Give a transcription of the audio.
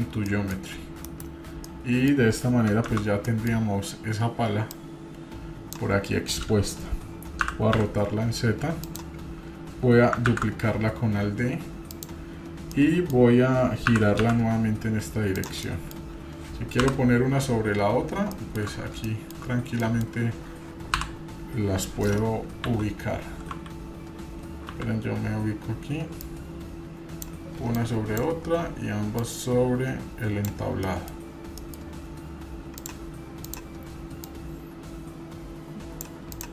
into geometry. Y de esta manera pues ya tendríamos esa pala por aquí expuesta. Voy a rotarla en Z, voy a duplicarla con Alt D y voy a girarla nuevamente en esta dirección. Si quiero poner una sobre la otra, pues aquí tranquilamente las puedo ubicar. Esperen, yo me ubico aquí, una sobre otra y ambas sobre el entablado.